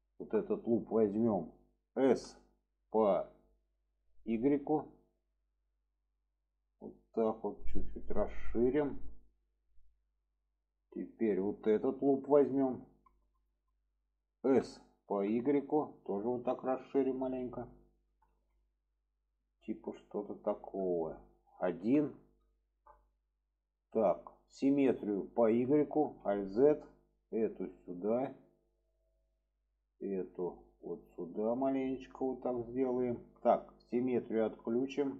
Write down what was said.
вот этот луп возьмем S по Y. Вот так вот чуть-чуть расширим. Теперь вот этот луп возьмем. S по Y. Тоже вот так расширим маленько. Типа что-то такого. 1. Так, симметрию по Y. Alt-Z. Эту сюда. Эту вот сюда маленечко вот так сделаем. Так, симметрию отключим.